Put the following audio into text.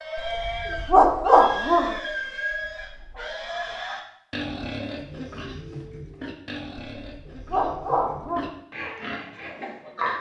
(no speech)